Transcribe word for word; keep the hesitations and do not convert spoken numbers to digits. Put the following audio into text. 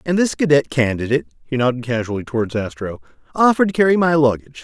and this cadet candidate, he nodded casually towards Astro, offered to carry my luggage.